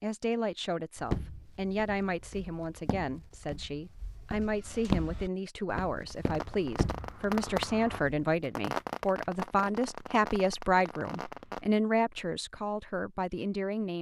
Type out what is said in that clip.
as daylight showed itself. "And yet I might see him once again," said she. "I might see him within these 2 hours, if I pleased, for Mr. Sandford invited me, sport of the fondest, happiest bridegroom," and in raptures called her by the endearing name